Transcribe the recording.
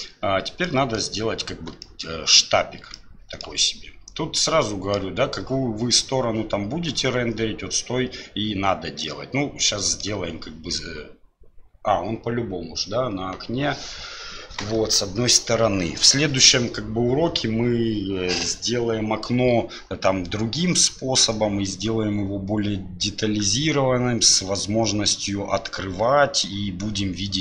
Теперь надо сделать как бы штапик такой себе. Тут сразу говорю, да, какую вы сторону там будете рендерить, вот с той и надо делать. Ну, сейчас сделаем как бы... он по-любому же, да, на окне. Вот, с одной стороны. В следующем как бы уроке мы сделаем окно там другим способом и сделаем его более детализированным, с возможностью открывать, и будем видеть